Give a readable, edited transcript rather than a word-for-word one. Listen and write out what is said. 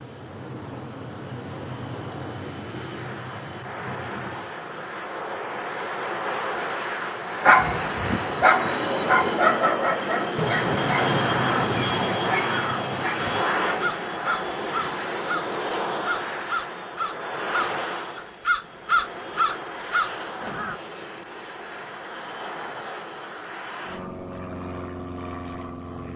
(no speech)